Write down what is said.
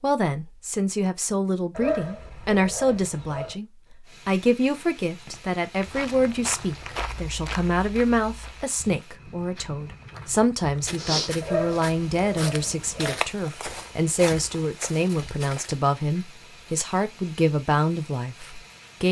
Well then, since you have so little breeding, and are so disobliging, I give you for gift that at every word you speak, there shall come out of your mouth a snake or a toad. Sometimes he thought that if he were lying dead under 6 feet of turf, and Sarah Stuart's name were pronounced above him, his heart would give a bound of life.